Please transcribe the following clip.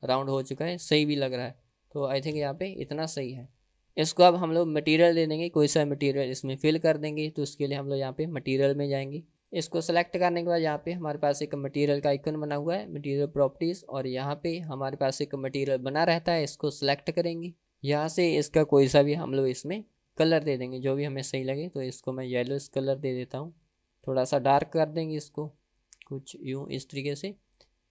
Round हो चुका है, सही भी लग रहा है। तो आई थिंक यहाँ पे इतना सही है। इसको अब हम लोग मटेरियल दे देंगे, कोई सा मटेरियल इसमें फिल कर देंगे। तो उसके लिए हम लोग यहाँ पे मटेरियल में जाएंगे। इसको सेलेक्ट करने के बाद यहाँ पे हमारे पास एक मटेरियल का आइकन बना हुआ है, मटेरियल प्रॉपर्टीज़, और यहाँ पे हमारे पास एक मटेरियल बना रहता है। इसको सिलेक्ट करेंगे, यहाँ से इसका कोई सा भी हम लोग इसमें कलर दे देंगे जो भी हमें सही लगे। तो इसको मैं येलो कलर दे देता हूँ, थोड़ा सा डार्क कर देंगे इसको कुछ यूँ इस तरीके से।